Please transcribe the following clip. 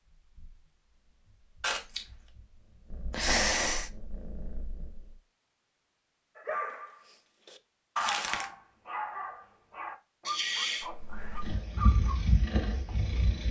(no speech)